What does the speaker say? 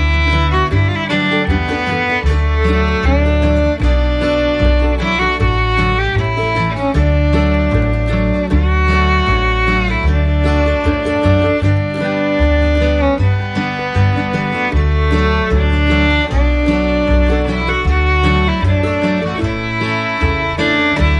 (no speech)